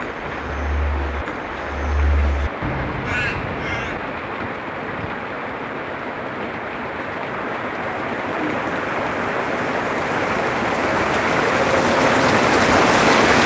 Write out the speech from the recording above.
(no speech)